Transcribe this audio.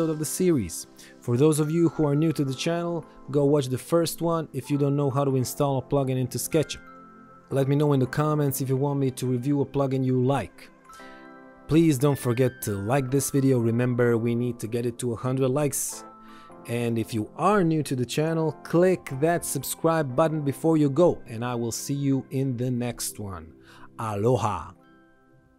of the series. For those of you who are new to the channel, go watch the first one if you don't know how to install a plugin into SketchUp. Let me know in the comments if you want me to review a plugin you like. Please don't forget to like this video. Remember, we need to get it to 100 likes. And if you are new to the channel, click that subscribe button before you go, and I will see you in the next one. Aloha!